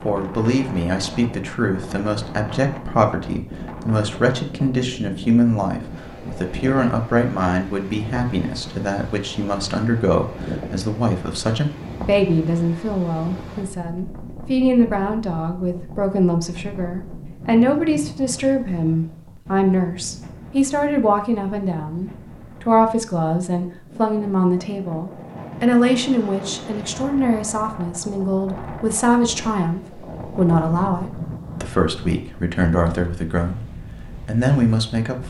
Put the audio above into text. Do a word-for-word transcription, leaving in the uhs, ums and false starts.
For, believe me, I speak the truth, the most abject poverty, the most wretched condition of human life, with a pure and upright mind, would be happiness to that which she must undergo as the wife of such a... Baby doesn't feel well, he said, feeding the brown dog with broken lumps of sugar. And nobody's to disturb him. I'm nurse. He started walking up and down, tore off his gloves and flung them on the table, an elation in which an extraordinary softness mingled with savage triumph would not allow it. The first week, returned Arthur with a groan, and then we must make up